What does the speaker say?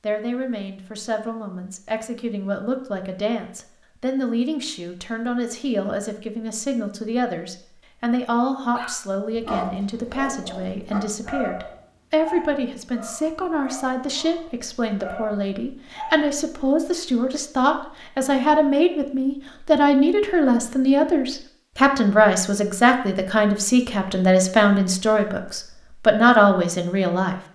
There they remained for several moments, executing what looked like a dance. Then the leading shoe turned on its heel as if giving a signal to the others, and they all hopped slowly again into the passageway and disappeared. "Everybody has been sick on our side of the ship," explained the poor lady, "and I suppose the stewardess thought, as I had a maid with me, that I needed her less than the others." Captain Bryce was exactly the kind of sea captain that is found in storybooks, but not always in real life.